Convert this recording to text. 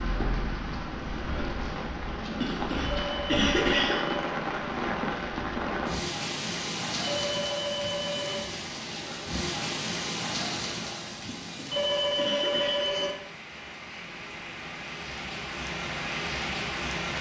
(no speech)